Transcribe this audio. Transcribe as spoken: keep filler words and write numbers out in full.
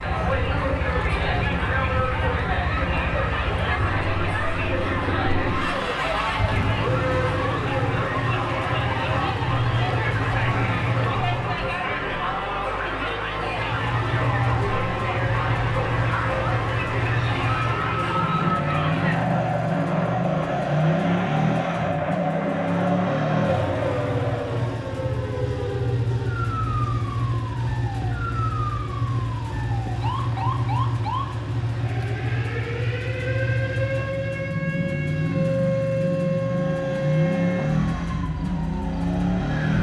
(no speech)